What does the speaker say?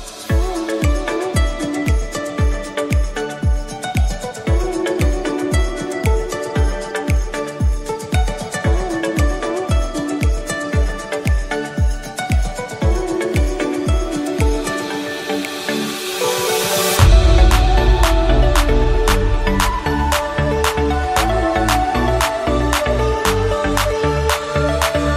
(no speech)